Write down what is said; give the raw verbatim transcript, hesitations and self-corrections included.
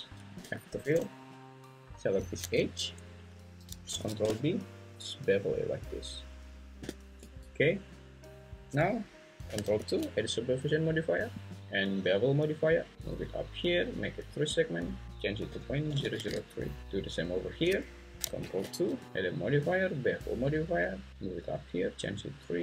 Depth of field. Select this edge. Control B. Just bevel it like this. Okay. Now Control two. Add superposition modifier and bevel modifier. Move it up here. Make it three segment. Change it to zero point zero zero three. Do the same over here. Control two. Add a modifier. Bevel modifier. Move it up here. Change it to three.